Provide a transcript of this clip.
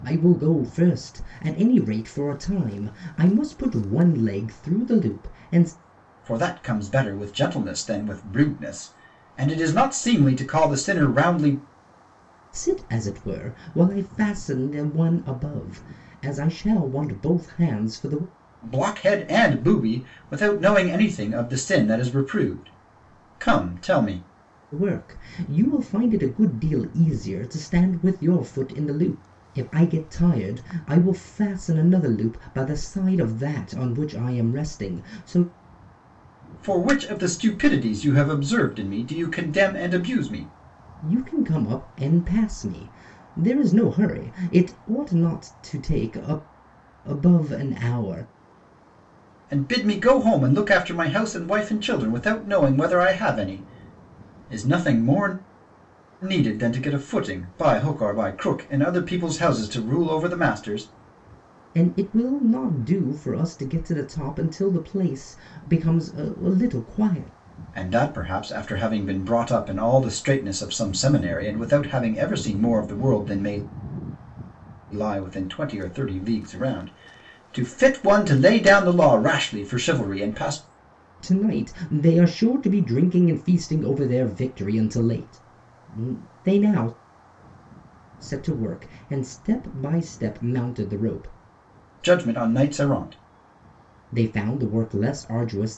I will go first, at any rate for a time. I must put one leg through the loop, and... For that comes better with gentleness than with rudeness, and it is not seemly to call the sinner roundly... Sit, as it were, while I fasten one above, as I shall want both hands for the... Blockhead and booby, without knowing anything of the sin that is reproved. Come, tell me. Work. You will find it a good deal easier to stand with your foot in the loop. If I get tired, I will fasten another loop by the side of that on which I am resting, so... For which of the stupidities you have observed in me do you condemn and abuse me? You can come up and pass me. There is no hurry. It ought not to take above an hour. And bid me go home and look after my house and wife and children without knowing whether I have any. Is nothing more needed than to get a footing, by hook or by crook, in other people's houses to rule over the masters? And it will not do for us to get to the top until the place becomes a little quiet. And that, perhaps, after having been brought up in all the straightness of some seminary, and without having ever seen more of the world than may lie within 20 or 30 leagues around, to fit one to lay down the law rashly for chivalry and pass... Tonight they are sure to be drinking and feasting over their victory until late. They now set to work, and step by step mounted the rope. Judgment on knights errant. They found the work less arduous